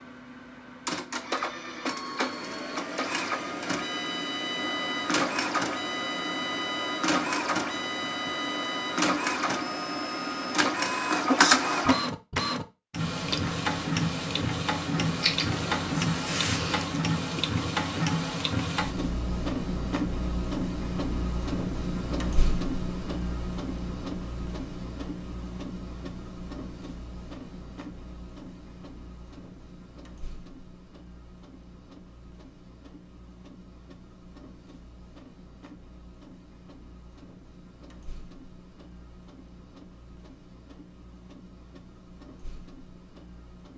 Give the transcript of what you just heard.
(no speech)